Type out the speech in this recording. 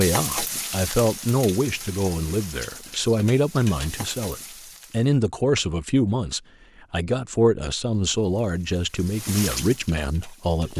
way out, I felt no wish to go and live there, so I made up my mind to sell it. And in the course of a few months, I got for it a sum so large as to make me a rich man all at once.